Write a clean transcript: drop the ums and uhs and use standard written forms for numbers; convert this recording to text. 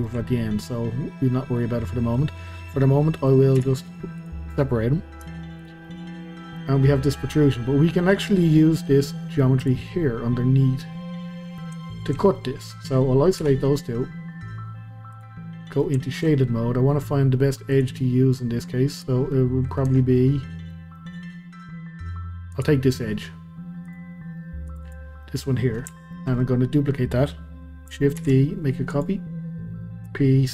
at the end, so we'll not worry about it for the moment. For the moment, I will just separate them. And we have this protrusion, but we can actually use this geometry here underneath to cut this. So I'll isolate those two. Go into shaded mode. I want to find the best edge to use in this case, so it would probably be... I'll take this edge. This one here. And I'm going to duplicate that. Shift D, make a copy. P,